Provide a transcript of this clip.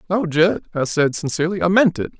"No, Jet," I said sincerely. "I meant it."